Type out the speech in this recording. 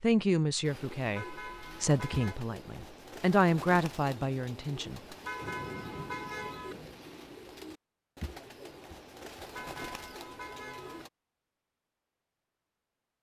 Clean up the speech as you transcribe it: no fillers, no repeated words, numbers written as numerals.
"Thank you, Monsieur Fouquet," said the king politely, "and I am gratified by your intention."